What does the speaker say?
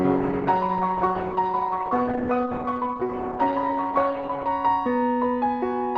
(no speech)